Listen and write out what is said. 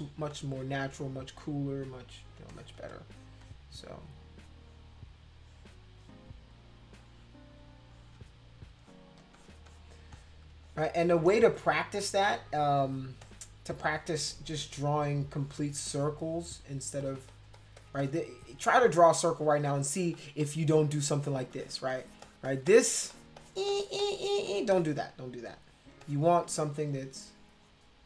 much more natural, much cooler, much better. So right, and a way to practice that, to practice just drawing complete circles instead of, right, try to draw a circle right now and see if you don't do something like this, right? Right, this, don't do that, don't do that. You want something that's